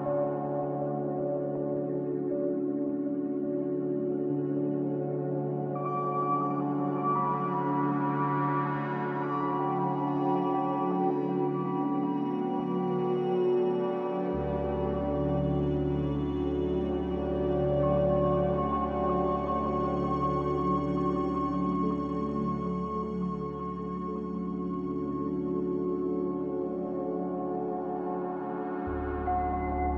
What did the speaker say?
(no speech)